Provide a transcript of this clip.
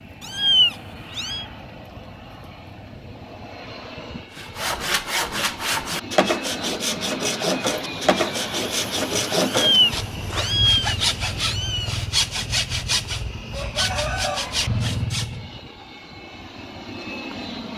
(no speech)